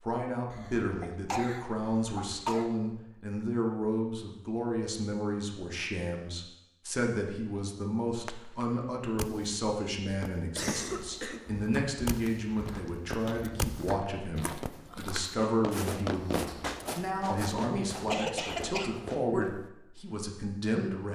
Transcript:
cried out bitterly that their crowns were stolen and their robes of glorious memories were shams, said that he was the most unutterably selfish man in existence. In the next engagement, they would try to keep watch of him, to discover when he would leave. Now his army's flags were tilted forward. He was a condemned wretch.